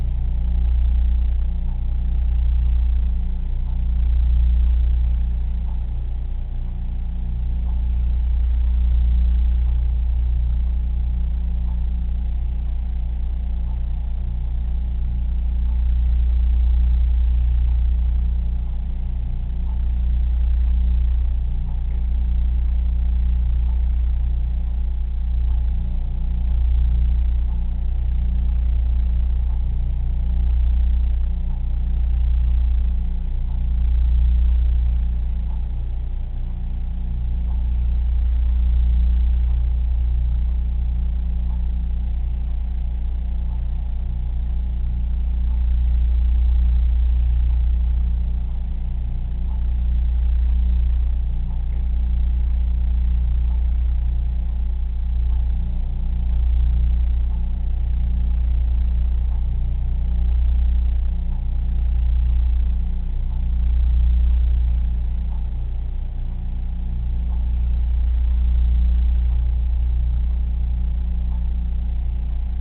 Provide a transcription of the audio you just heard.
(no speech)